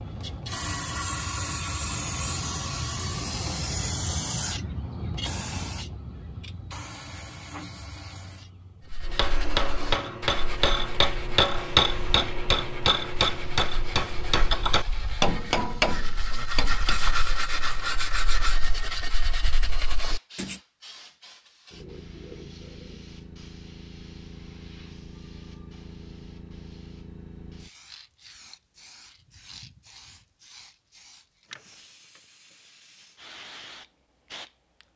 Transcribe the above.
(no speech)